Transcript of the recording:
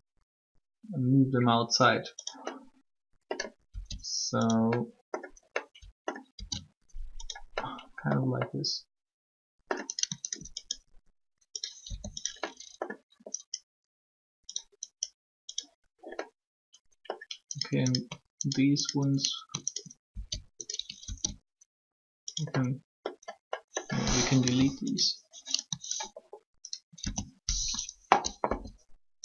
and move them outside. So kind of like this. Okay, and these ones we can delete these.